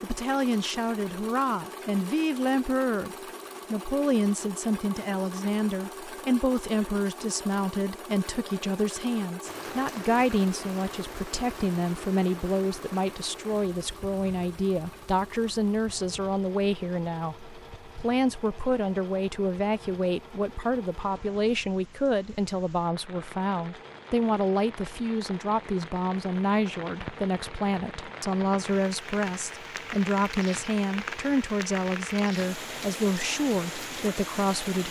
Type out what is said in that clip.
The battalion shouted "Hurrah!" and "Vive l'Empereur!" Napoleon said something to Alexander, and both emperors dismounted and took each other's hands, not guiding so much as protecting them from any blows that might destroy this growing idea. Doctors and nurses are on the way here now. Plans were put underway to evacuate what part of the population we could until the bombs were found. They want to light the fuse and drop these bombs on Nijord, the next planet. It's on Lazarev's breast, and dropping his hand, turned towards Alexander as though sure that the cross would